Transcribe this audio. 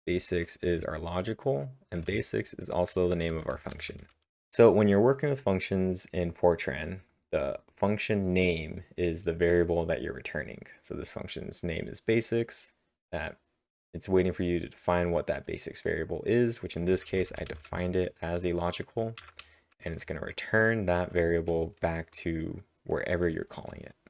Basics is our logical, and basics is also the name of our function. So when you're working with functions in Fortran, the function name is the variable that you're returning. So this function's name is basics. That it's waiting for you to define what that basics variable is, which in this case, I defined it as a logical, and it's going to return that variable back to wherever you're calling it.